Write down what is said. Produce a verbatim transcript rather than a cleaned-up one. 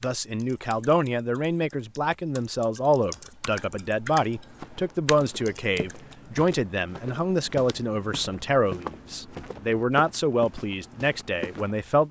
Thus, in New Caledonia, the Rainmakers blackened themselves all over, dug up a dead body, took the bones to a cave, jointed them, and hung the skeleton over some taro leaves. They were not so well pleased next day when they felt